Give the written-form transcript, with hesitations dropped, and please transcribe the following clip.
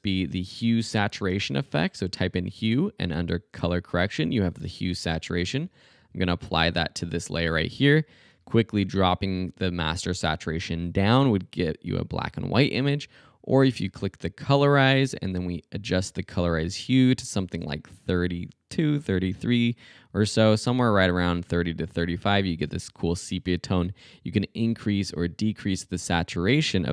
be the hue saturation effect. So type in hue, and under color correction, you have the hue saturation. I'm going to apply that to this layer right here. Quickly dropping the master saturation down would get you a black and white image. Or if you click the colorize and then we adjust the colorize hue to something like 32, 33 or so, somewhere right around 30 to 35, you get this cool sepia tone. You can increase or decrease the saturation of